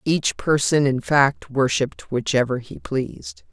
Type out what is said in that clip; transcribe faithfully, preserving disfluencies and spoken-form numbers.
Each person, in fact, worshipped whichever he pleased.